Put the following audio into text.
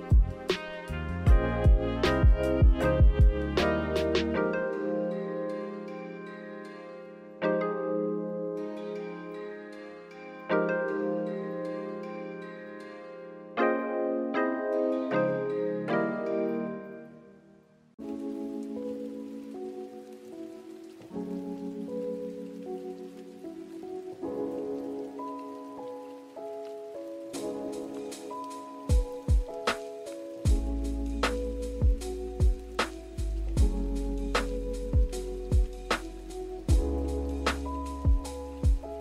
(no speech)